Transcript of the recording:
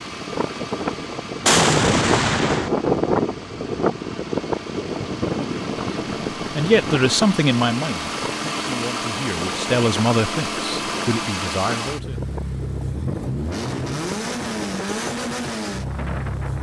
And yet there is something in my mind. I want to hear what Stella's mother thinks. Would it be desirable to...